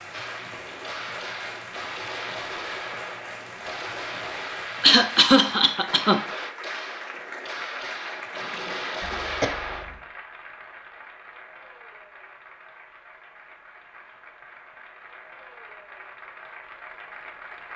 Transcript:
(no speech)